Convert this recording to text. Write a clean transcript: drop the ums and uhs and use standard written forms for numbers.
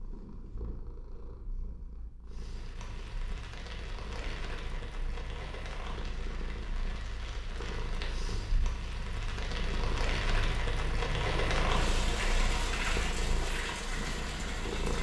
(no speech)